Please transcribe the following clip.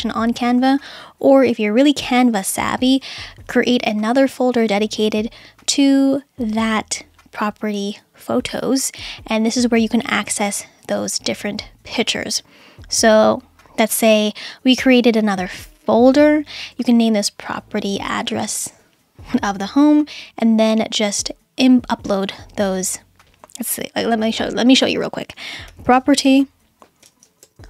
on Canva, or if you're really Canva savvy, create another folder dedicated to that property photos, and this is where you can access those different pictures. So let's say we created another folder. You can name this property address of the home, and then just upload those. Let's see, let me show you real quick. Property